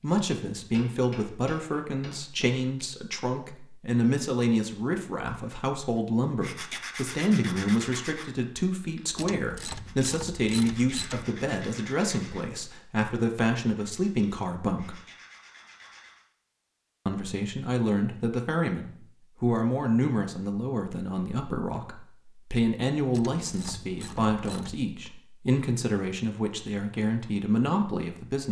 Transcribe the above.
much of this being filled with butter firkins, chains, a trunk, and a miscellaneous riffraff of household lumber. The standing room was restricted to 2 feet square, necessitating the use of the bed as a dressing place, after the fashion of a sleeping car bunk. In conversation, I learned that the ferrymen, who are more numerous on the lower than on the upper rock, pay an annual license fee of $5 each, in consideration of which they are guaranteed a monopoly of the business.